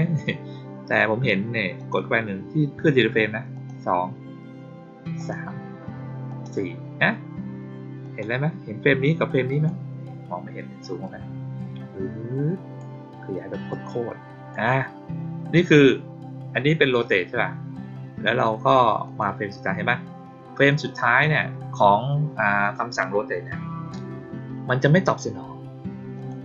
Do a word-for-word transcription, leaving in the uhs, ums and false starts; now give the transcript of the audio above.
แต่ผมเห็นเนี่ยกดไปหนึ่งที่ขึ้นทีละเฟรมนะสองสามสี่นะเห็นได้ไหมเห็นเฟรมนี้กับเฟรมนี้ไหมมองไม่เห็นสูงไหมหรือขยายแบบโคตรๆอ่ะนี่คืออันนี้เป็นโรเตทใช่ป่ะแล้วเราก็มาเฟรมสุดท้ายเห็นไหมเฟรมสุดท้ายเนี่ยของอ่าคำสั่งโรเตทเนี่ยมันจะไม่ตอบสนอง